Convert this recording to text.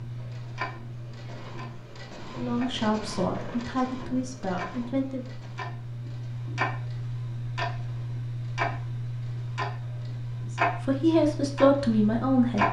long sharp sword and tied it to his belt and went to for he has restored to me my own head.